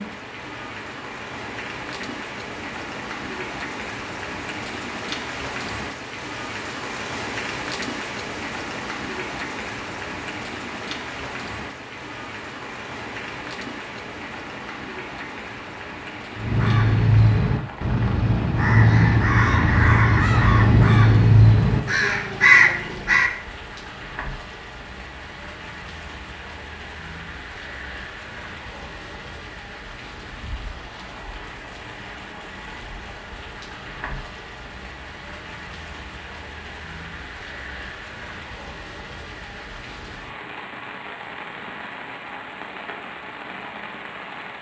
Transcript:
(no speech)